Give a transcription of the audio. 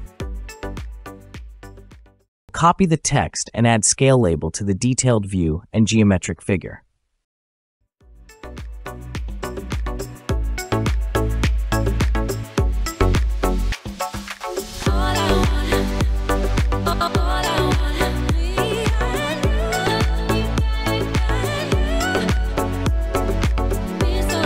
Copy the text and add scale label to the detailed view and geometric figure.